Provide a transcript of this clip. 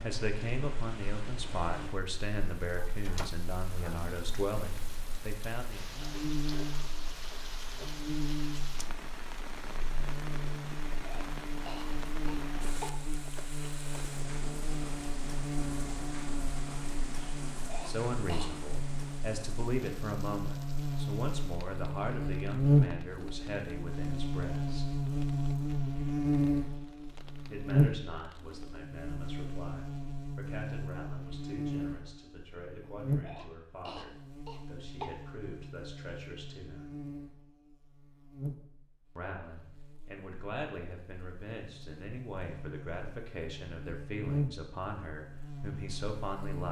As they came upon the open spot where stand the barracoons and Don Leonardo's dwelling, they found so unreasonable as to believe it for a moment. So once more the heart of the young commander was heavy within his breast. "It matters not," was the magnanimous reply, for Captain Rowland was too generous to betray the quadroon to her father, though she had proved thus treacherous to him. Rowland, and would gladly have been revenged in any way for the gratification of their feelings upon her whom he so fondly loved.